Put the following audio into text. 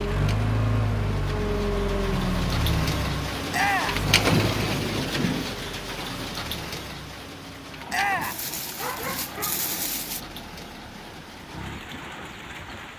(no speech)